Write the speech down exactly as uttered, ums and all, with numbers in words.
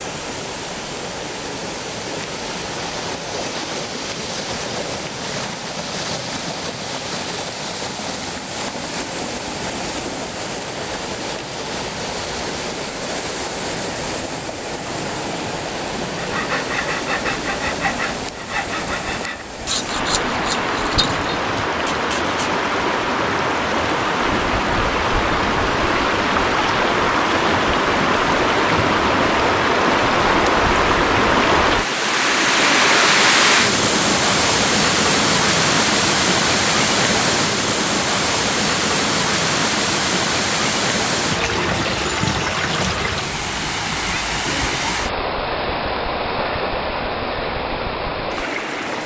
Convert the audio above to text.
(no speech)